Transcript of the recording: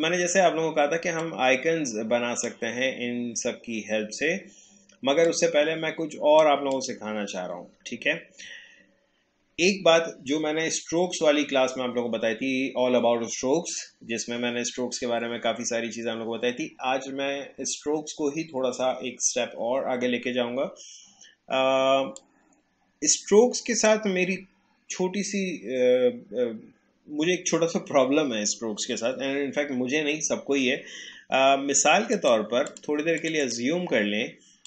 मैंने जैसे आप लोगों को कहा था कि हम आइकन्स बना सकते हैं इन सब की हेल्प से, मगर उससे पहले मैं कुछ और आप लोगों को सिखाना चाह रहा हूँ, ठीक है। एक बात जो मैंने स्ट्रोक्स वाली क्लास में आप लोगों को बताई थी, ऑल अबाउट स्ट्रोक्स, जिसमें मैंने स्ट्रोक्स के बारे में काफ़ी सारी चीज़ें आप लोगों को बताई थी। आज मैं स्ट्रोक्स को ही थोड़ा सा एक स्टेप और आगे लेके जाऊँगा। स्ट्रोक्स के साथ मेरी छोटी सी मुझे एक छोटा सा प्रॉब्लम है स्ट्रोक्स के साथ, एंड इनफैक्ट मुझे नहीं, सबको ही है। मिसाल के तौर पर थोड़ी देर के लिए अज्यूम कर लें